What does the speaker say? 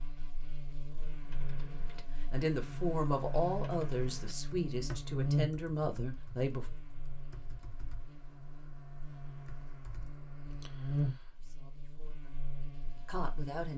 And in the form of all others, the sweetest to a tender mother lay before. Caught without